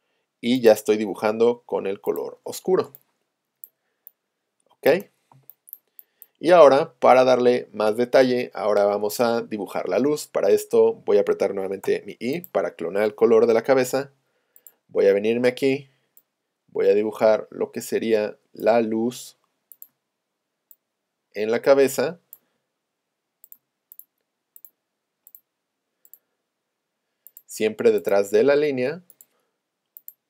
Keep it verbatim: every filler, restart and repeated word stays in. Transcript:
Y ya estoy dibujando con el color oscuro. ¿Ok? Y ahora, para darle más detalle, ahora vamos a dibujar la luz. Para esto voy a apretar nuevamente mi I para clonar el color de la cabeza. Voy a venirme aquí. Voy a dibujar lo que sería la luz en la cabeza. Siempre detrás de la línea.